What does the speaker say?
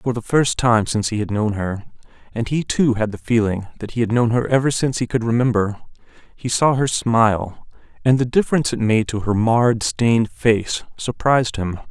for the first time since he had known her, and he too had the feeling that he had known her ever since he could remember. He saw her smile, and the difference it made to her marred, stained face surprised him.